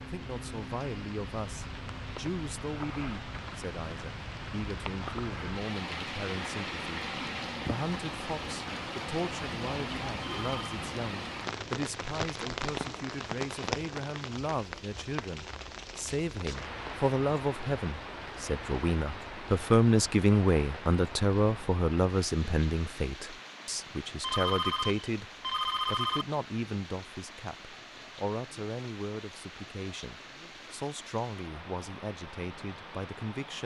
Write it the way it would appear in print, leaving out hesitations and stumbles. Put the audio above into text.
Think not so vilely of us, Jews though we be, said Isaac, eager to improve the moment of apparent sympathy. The hunted fox, the tortured wild cat, loves its young. The despised and persecuted race of Abraham love their children. Save him, for the love of heaven, said Rowena, her firmness giving way under terror for her lover's impending fate, which his terror dictated, but he could not even doff his cap, or utter any word of supplication. So strongly was he agitated by the conviction